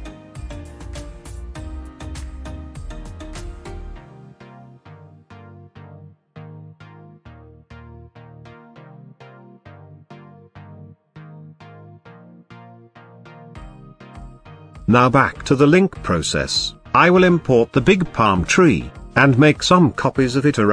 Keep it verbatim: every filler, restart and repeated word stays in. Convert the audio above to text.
Now back to the link process. I will import the big palm tree, and make some copies of it around